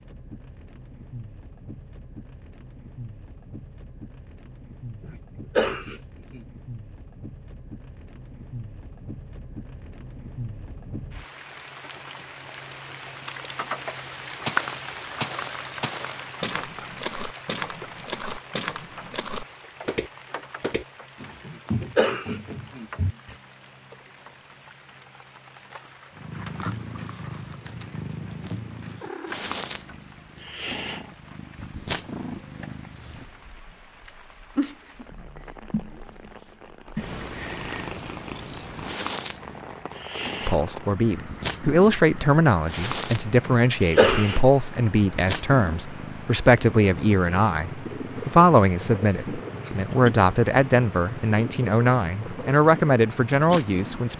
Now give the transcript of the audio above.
Pulse or beat. To illustrate terminology and to differentiate between pulse and beat as terms, respectively of ear and eye, the following is submitted. Were adopted at Denver in 1909 and are recommended for general use when